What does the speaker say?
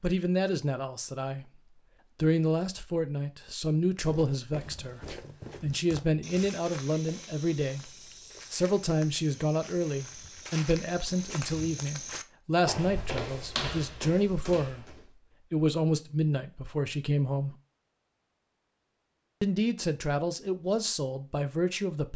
But even that is not all, said I. During the last fortnight some new trouble has vexed her, and she has been in and out of London every day. Several times she has gone out early, and been absent until evening. Last night, Traddles, with this journey before her, it was almost midnight before she came home." "Indeed," said Traddles, "it was sold by virtue of the